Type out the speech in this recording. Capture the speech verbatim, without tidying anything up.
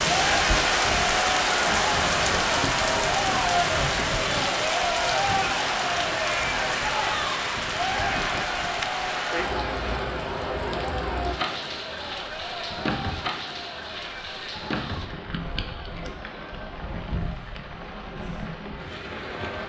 (no speech)